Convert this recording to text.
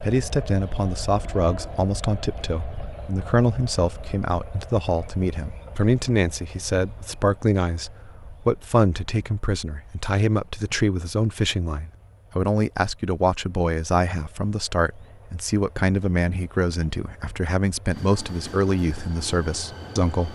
Hetty stepped in upon the soft rugs almost on tiptoe, and the colonel himself came out into the hall to meet him. Turning to Nancy, he said, with sparkling eyes, "What fun to take him prisoner and tie him up to the tree with his own fishing line. I would only ask you to watch a boy as I have from the start and see what kind of a man he grows into after having spent most of his early youth in the service." Uncle,